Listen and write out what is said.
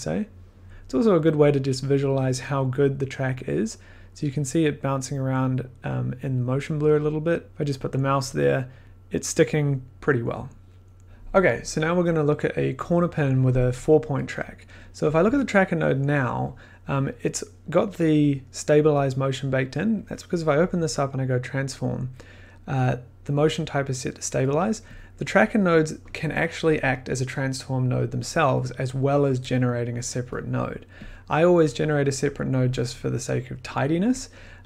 say. It's also a good way to just visualize how good the track is. So you can see it bouncing around in motion blur a little bit. If I just put the mouse there, it's sticking pretty well. Okay, so now we're going to look at a corner pin with a 4-point track. So if I look at the tracker node now, it's got the stabilized motion baked in. That's because if I open this up and I go transform, the motion type is set to stabilize. The tracker nodes can actually act as a transform node themselves, as well as generating a separate node. I always generate a separate node just for the sake of tidiness,